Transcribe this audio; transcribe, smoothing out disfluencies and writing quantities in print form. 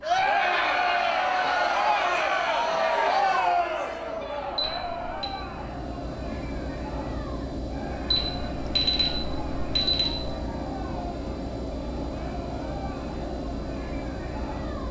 (no speech)